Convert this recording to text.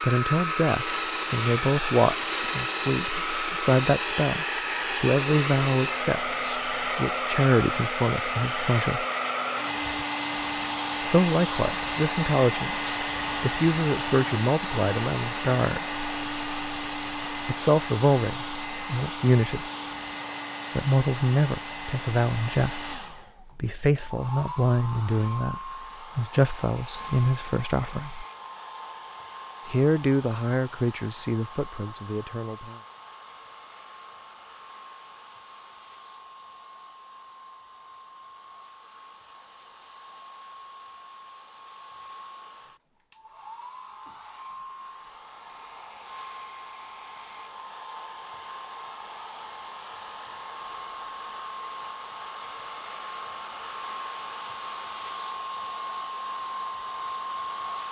But until death, when they both watch and sleep inside that space, do every vow accept, which charity conformeth to his pleasure. So likewise this intelligence diffuses its virtue multiplied among the stars, itself revolving in its unity. Let mortals never take a vow in jest. Be faithful, not blind, in doing that, as Jephthah's in his first offering. Here do the higher creatures see the footprints of the eternal power.